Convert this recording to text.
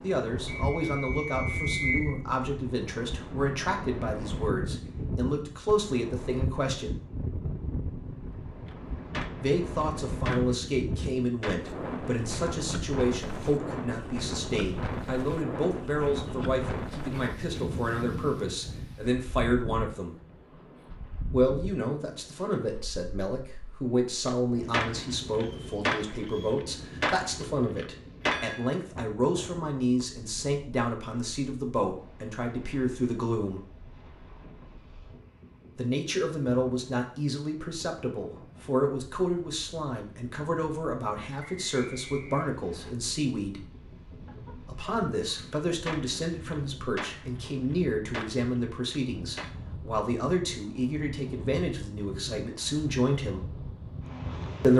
The others, always on the lookout for some new object of interest, were attracted by these words and looked closely at the thing in question. Vague thoughts of final escape came and went, but in such a situation, hope could not be sustained. I loaded both barrels of the rifle, keeping my pistol for another purpose, and then fired one of them. "Well, you know, that's the fun of it," said Melek, who went solemnly on as he spoke, folding his paper boats. "That's the fun of it." At length I rose from my knees and sank down upon the seat of the boat and tried to peer through the gloom. The nature of the metal was not easily perceptible, for it was coated with slime and covered over about half its surface with barnacles and seaweed. Upon this, Featherstone descended from his perch and came near to examine the proceedings, while the other two, eager to take advantage of the new excitement, soon joined him. Then the